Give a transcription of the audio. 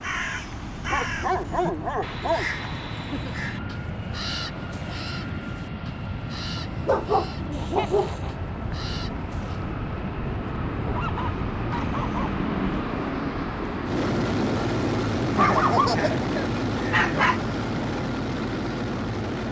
(no speech)